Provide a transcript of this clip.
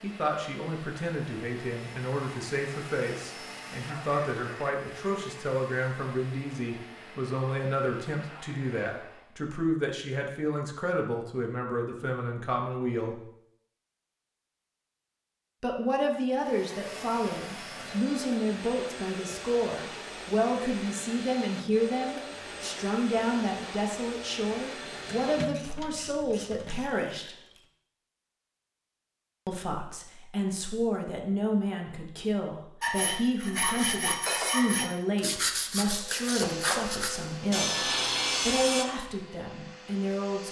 He thought she only pretended to hate him in order to save her face, and he thought that her quite atrocious telegram from Brindisi was only another attempt to do that, to prove that she had feelings credible to a member of the feminine commonweal. But what of the others that followed, losing their boats by the score? Well could we see them and hear them, strung down that desolate shore? What of the poor souls that perished? Fox, and swore that no man could kill, that he who hunted it soon or late must surely suffer some ill. But I laughed at them and their old